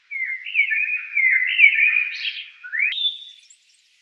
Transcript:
(no speech)